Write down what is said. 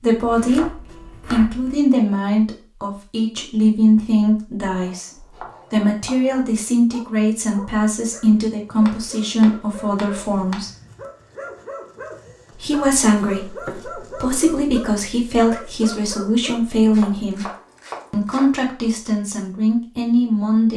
The body, including the mind of each living thing, dies. The material disintegrates and passes into the composition of other forms. He was angry, possibly because he felt his resolution failing him. In contract distance and bring any mundane